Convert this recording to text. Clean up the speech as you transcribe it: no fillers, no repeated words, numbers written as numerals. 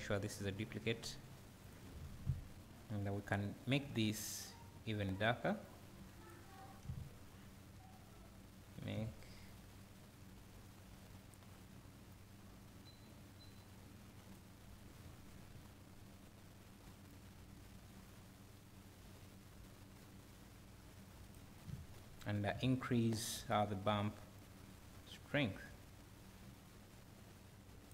sure this is a duplicate, and we can make this even darker. Make and increase the bump strength.